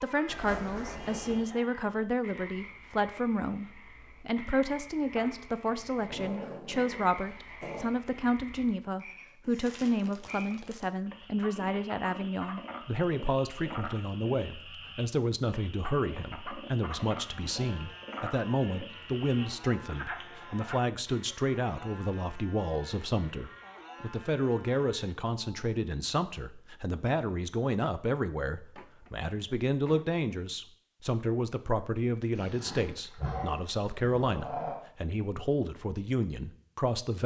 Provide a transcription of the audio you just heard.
The French cardinals, as soon as they recovered their liberty, fled from Rome, and protesting against the forced election, chose Robert, son of the Count of Geneva, who took the name of Clement VII and resided at Avignon. But Harry paused frequently on the way, as there was nothing to hurry him, and there was much to be seen. At that moment, the wind strengthened, and the flag stood straight out over the lofty walls of Sumter. With the federal garrison concentrated in Sumter, and the batteries going up everywhere, matters began to look dangerous. Sumter was the property of the United States, not of South Carolina, and he would hold it for the Union, cross the